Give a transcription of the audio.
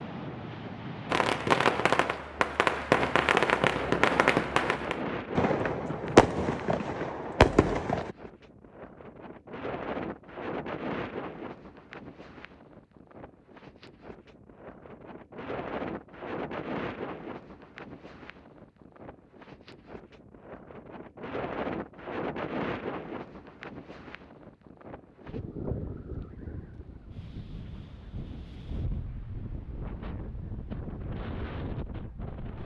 (no speech)